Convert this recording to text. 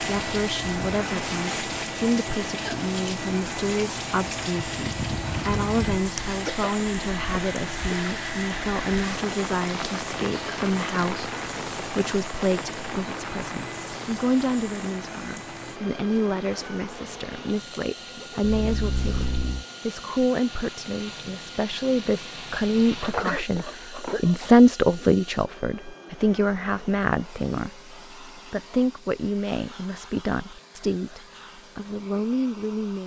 the apparition, whatever it was, seemed to persecute me with a mysterious obstinacy. At all events, I was falling into a habit of seeing it, and I felt a natural desire to escape from the house which was plagued with its presence. "I'm going down to Redman's Farm, and any letters for my sister, Miss Blake, I may as well take with me." This cool impertinence, and especially this cunning precaution, incensed old Lady Chelford. "I think you are half mad, Tamar. But think what you may, it must be done." Instinct of the lonely, gloomy man